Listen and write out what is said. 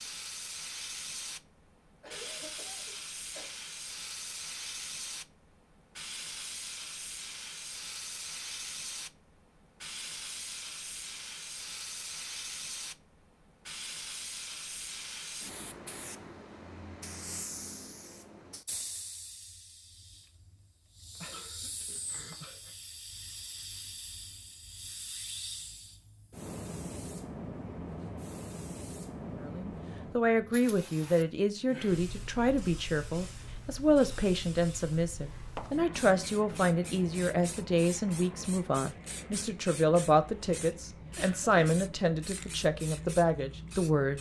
Though I agree with you that it is your duty to try to be cheerful, as well as patient and submissive, and I trust you will find it easier as the days and weeks move on. Mr. Travilla bought the tickets, and Simon attended to the checking of the baggage. The words,